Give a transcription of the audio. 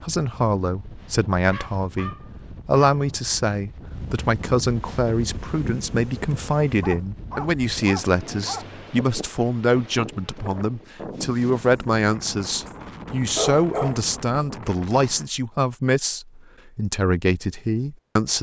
"Cousin Harlowe," said my aunt Hervey, "allow me to say, that my cousin Clary's prudence may be confided in; and when you see his letters, you must form no judgment upon them till you have read my answers." "You so understand the licence you have, Miss?" interrogated he.